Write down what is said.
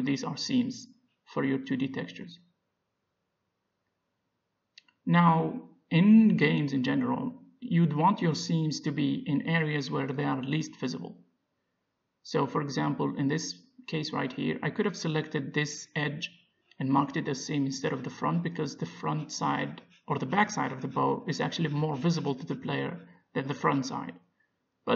These are seams for your 2D textures. Now, in games in general, you'd want your seams to be in areas where they are least visible. So for example, in this case right here, I could have selected this edge and marked it as seam instead of the front, because the front side or the back side of the bow is actually more visible to the player than the front side.